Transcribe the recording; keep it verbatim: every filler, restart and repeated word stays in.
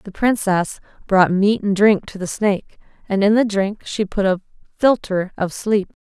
The princess brought meat and drink to the snake, and in the drink she put a philtre of sleep.